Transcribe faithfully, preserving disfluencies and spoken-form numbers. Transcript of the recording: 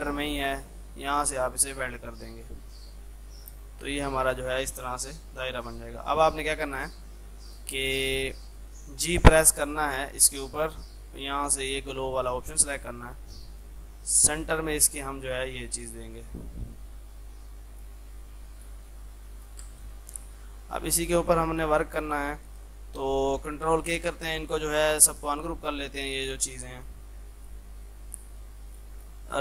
में ही है, यहाँ से आप इसे वेल्ड कर देंगे तो ये हमारा जो है इस तरह से दायरा बन जाएगा। अब आपने क्या करना है कि जी प्रेस करना है इसके ऊपर, यहाँ से ये ग्लो वाला ऑप्शन सेलेक्ट करना है, सेंटर में इसके हम जो है ये चीज़ देंगे। अब इसी के ऊपर हमने वर्क करना है तो कंट्रोल के करते हैं, इनको जो है सबको अनग्रुप कर लेते हैं ये जो चीज़ें हैं।